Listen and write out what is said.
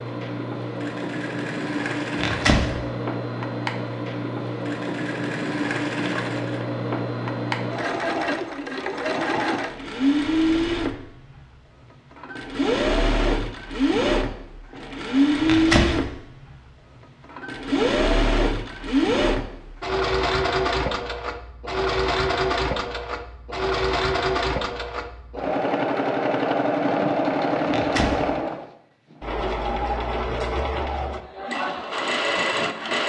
(no speech)